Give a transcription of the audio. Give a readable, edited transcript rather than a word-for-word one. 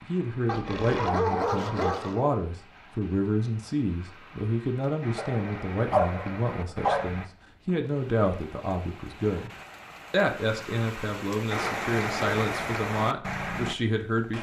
He had heard that the white man had come to watch the waters, for rivers and seas. Though he could not understand what the white man could want with such things, he had no doubt that the object was good. That, asked Anna Pavlovna, secure in silence for the mot, which she had heard before.